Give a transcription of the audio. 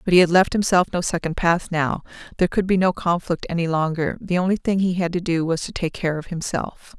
But he had left himself no second path now. There could be no conflict any longer. The only thing he had to do was to take care of himself.